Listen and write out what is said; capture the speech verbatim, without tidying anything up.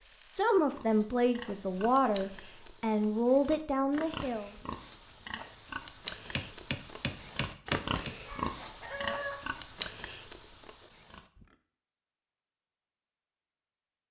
Some of them played with the water and rolled it down the hill.